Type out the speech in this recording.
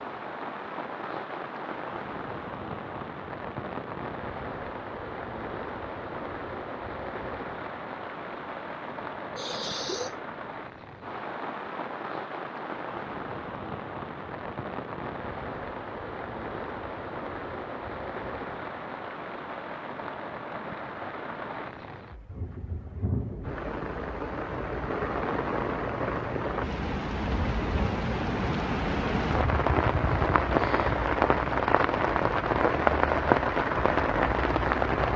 (no speech)